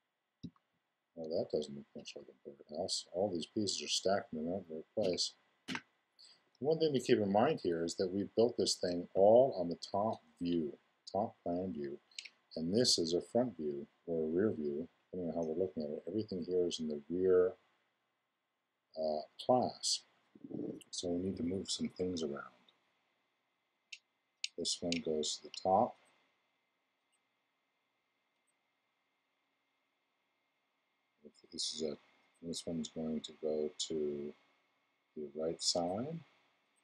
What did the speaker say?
Well, that doesn't look much like a birdhouse. All these pieces are stacked in the right place. One thing to keep in mind here is that we've built this thing all on the top view, top plan view. And this is a front view or a rear view, depending on how we're looking at it. Everything here is in the rear class. So we need to move some things around. This one goes to the top. This one's going to go to the right side.